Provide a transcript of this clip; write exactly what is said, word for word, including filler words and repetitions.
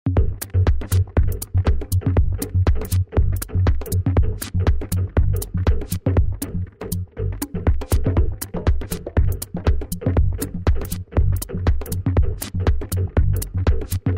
(no speech)